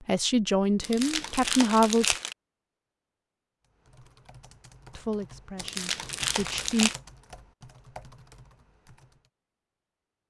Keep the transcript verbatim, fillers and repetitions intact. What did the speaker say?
Has she joined him? Captain Harville's full expression, which seemed